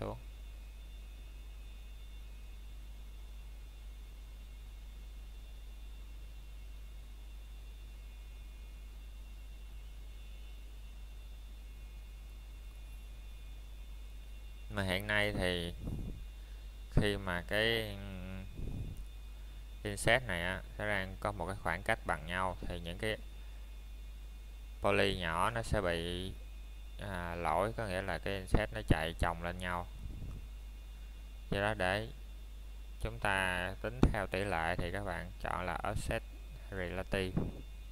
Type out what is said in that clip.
bon. Mà hiện nay thì khi mà cái inset này á, nó đang có một cái khoảng cách bằng nhau thì những cái poly nhỏ nó sẽ bị lỗi, có nghĩa là cái inset nó chạy chồng lên nhau. Do đó để chúng ta tính theo tỷ lệ thì các bạn chọn là offset relative.